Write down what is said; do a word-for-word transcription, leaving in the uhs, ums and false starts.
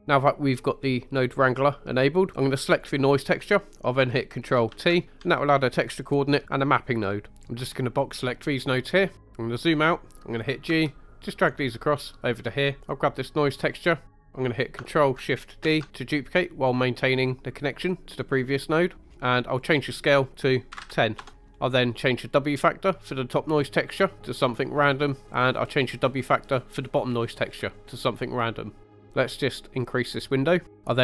Now that we've got the Node Wrangler enabled, I'm going to select the noise texture. I'll then hit Control T, and that will add a texture coordinate and a mapping node. I'm just going to box select these nodes here. I'm going to zoom out. I'm going to hit G, just drag these across over to here. I'll grab this noise texture. I'm going to hit Control Shift D to duplicate while maintaining the connection to the previous node, and I'll change the scale to ten. I'll then change the W factor for the top noise texture to something random, and I'll change the W factor for the bottom noise texture to something random. Let's just increase this window. I'll then